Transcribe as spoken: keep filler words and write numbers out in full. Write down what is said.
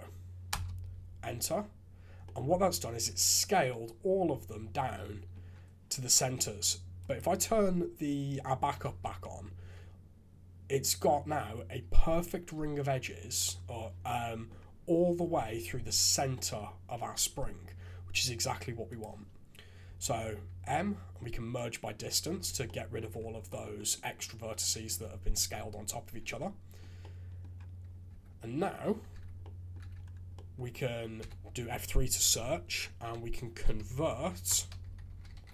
Enter. And what that's done is it's scaled all of them down to the centres. But if I turn the our backup back on, it's got now a perfect ring of edges or, um, all the way through the centre of our spring, which is exactly what we want. So M, and we can merge by distance to get rid of all of those extra vertices that have been scaled on top of each other. And now we can do F three to search, and we can convert